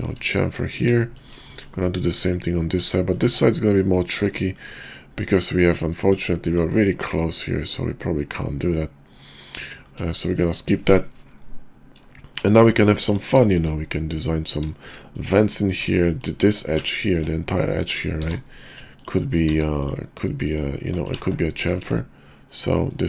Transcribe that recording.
chamfer here. Gonna do the same thing on this side, but this side's gonna be more tricky because we have, unfortunately, we're really close here, so we probably can't do that. So we're gonna skip that. And now we can have some fun, you know, we can design some vents in here. This edge here, the entire edge here, right? Could be a chamfer. So this